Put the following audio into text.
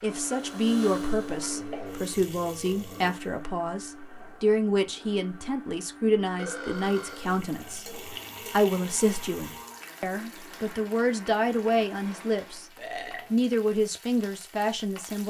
"If such be your purpose," pursued Wolsey, after a pause, during which he intently scrutinized the knight's countenance, "I will assist you in it." But the words died away on his lips. Neither would his fingers fashion the symbol